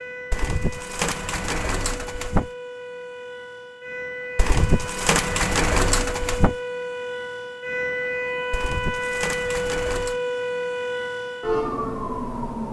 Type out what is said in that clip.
(no speech)